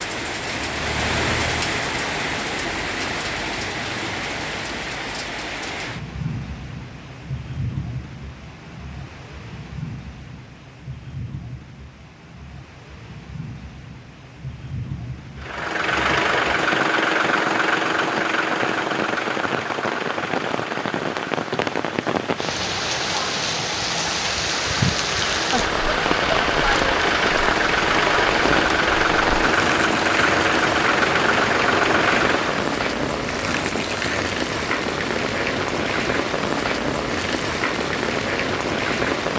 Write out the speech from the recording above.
(no speech)